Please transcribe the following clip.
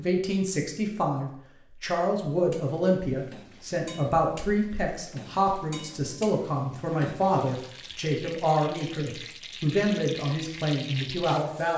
1865, Charles Wood of Olympia sent about 3 pecks of hop roots to Steilacoom for my father, Jacob R. Meeker, who then lived on his claim in the Puyallup Valley.